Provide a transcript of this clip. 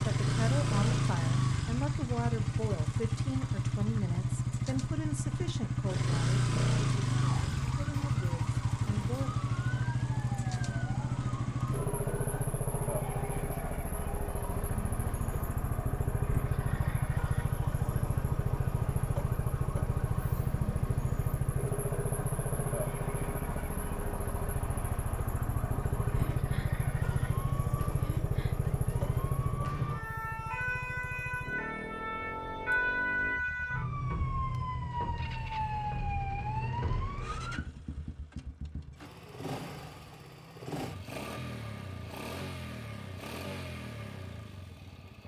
Set the kettle on the fire and let the water boil 15 or 20 minutes, then put in sufficient cold water to put in the ribs and boil them.